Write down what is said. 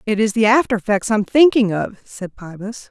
"It is the after effects I'm thinking of," said Pybus.